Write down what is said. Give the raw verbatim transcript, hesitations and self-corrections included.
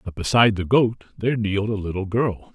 But beside the goat there kneeled a little girl.